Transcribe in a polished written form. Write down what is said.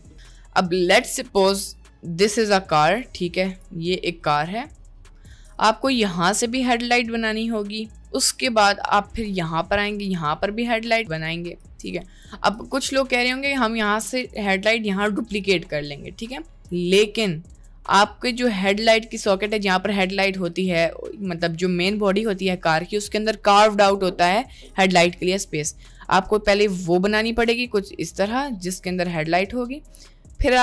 अब let's suppose this is a car, ठीक है, ये एक कार है। आपको यहाँ से भी हेडलाइट बनानी होगी, उसके बाद आप फिर यहाँ पर आएंगे, यहाँ पर भी हेडलाइट बनाएंगे, ठीक है। अब कुछ लोग कह रहे होंगे हम यहाँ से हेडलाइट यहाँ डुप्लीकेट कर लेंगे, ठीक है, लेकिन आपके जो हेडलाइट की सॉकेट है जहाँ पर हेडलाइट होती है, मतलब जो मेन बॉडी होती है कार की, उसके अंदर कार्व्ड आउट होता है हेडलाइट के लिए स्पेस। आपको पहले वो बनानी पड़ेगी कुछ इस तरह जिसके अंदर हेडलाइट होगी, फिर